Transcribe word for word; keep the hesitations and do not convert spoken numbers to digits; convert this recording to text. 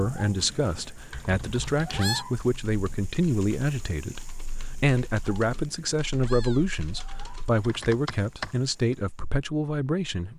and disgust at the distractions with which they were continually agitated, and at the rapid succession of revolutions by which they were kept in a state of perpetual vibration